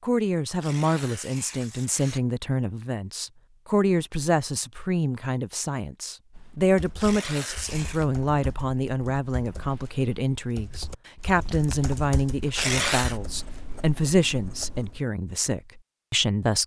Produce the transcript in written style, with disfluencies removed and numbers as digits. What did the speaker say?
Courtiers have a marvelous instinct in scenting the turn of events. Courtiers possess a supreme kind of science. They are diplomatists in throwing light upon the unraveling of complicated intrigues, captains in divining the issue of battles, and physicians in curing the sick. Thus